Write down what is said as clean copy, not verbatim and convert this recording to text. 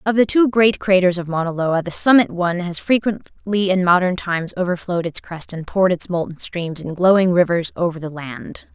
Of the two great craters of Mauna Loa, the summit one has frequently in modern times overflowed its crest and poured its molten streams in glowing rivers over the land.